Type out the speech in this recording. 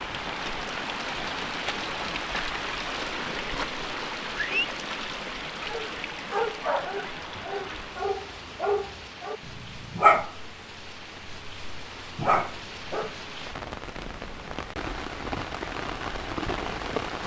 (no speech)